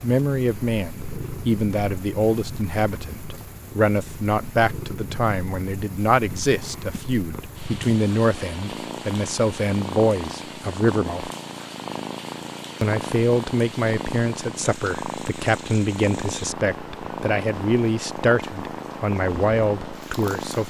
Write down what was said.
Memory of man, even that of the oldest inhabitant, runneth not back to the time when there did not exist a feud between the North End and the South End boys of Rivermouth. When I failed to make my appearance at supper, the captain began to suspect that I had really started on my wild tour south